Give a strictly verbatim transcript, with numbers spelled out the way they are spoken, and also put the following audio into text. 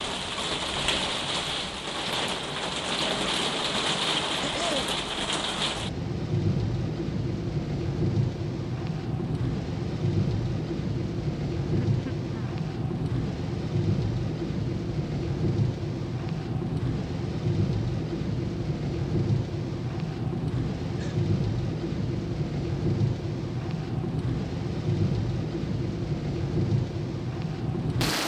(no speech)